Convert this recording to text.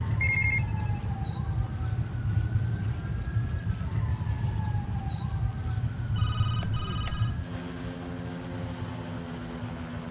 (no speech)